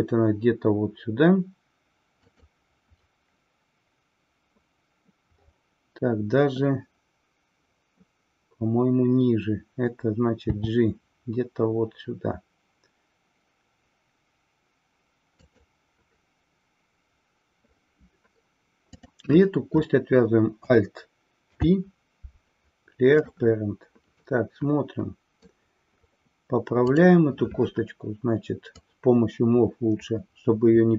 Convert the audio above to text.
Это где-то вот сюда. Так, даже, по-моему, ниже. Это значит G. Где-то вот сюда. И эту кость отвязываем Alt-P. Clear Parent. Так, смотрим. Поправляем эту косточку. Значит, с помощью Morph лучше, чтобы ее не